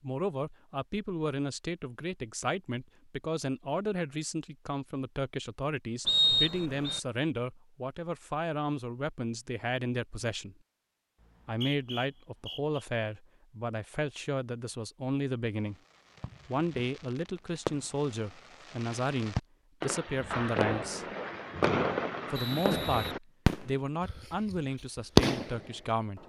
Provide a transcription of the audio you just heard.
Moreover, our people were in a state of great excitement because an order had recently come from the Turkish authorities bidding them surrender whatever firearms or weapons they had in their possession. I made light of the whole affair, but I felt sure that this was only the beginning. One day, a little Christian soldier, a Nazarene, disappeared from the ranks. For the most part, they were not unwilling to sustain the Turkish government.